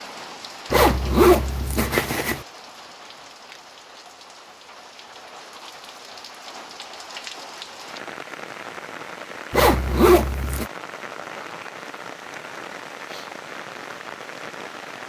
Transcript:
(no speech)